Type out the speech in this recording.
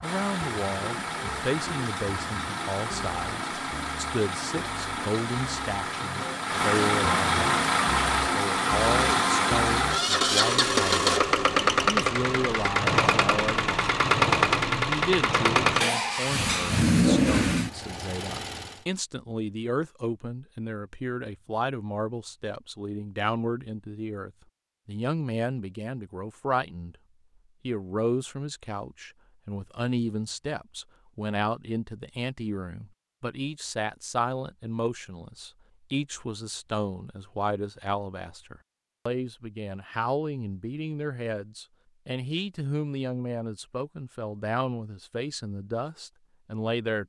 Around the wall, and facing the basement from all sides, stood 6 golden statues buried around. They were all exposed with white marble. He was really alive and well. He did truly transform her into stone, said Zadok. Instantly the earth opened, and there appeared a flight of marble steps leading downward into the earth. The young man began to grow frightened. He arose from his couch, and with uneven steps went out into the anteroom. But each sat silent and motionless. Each was a stone as white as alabaster. The slaves began howling and beating their heads, and he to whom the young man had spoken fell down with his face in the dust and lay there